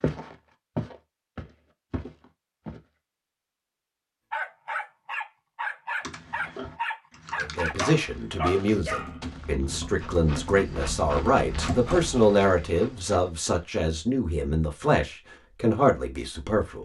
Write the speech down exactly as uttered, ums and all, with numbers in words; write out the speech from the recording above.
They're positioned to be amusing. In Strickland's Greatness Are Right, the personal narratives of such as knew him in the flesh can hardly be superfluous.